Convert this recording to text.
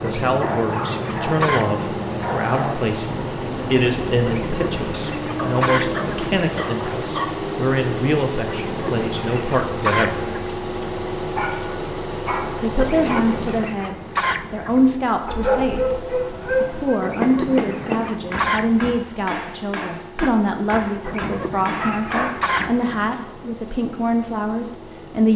That's how it works. If you turn them off or out of place, it is an impetuous and almost mechanical impulse, wherein real affection plays no part whatever. They put their hands to their heads. Their own scalps were safe. The poor, untutored savages had indeed scalped the children. Put on that lovely purple frock, Martha, and the hat with the pink cornflowers, and the